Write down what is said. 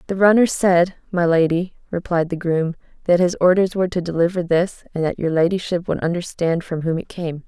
"The runner said, my lady," replied the groom, "that his orders were to deliver this, and that your ladyship would understand from whom it came."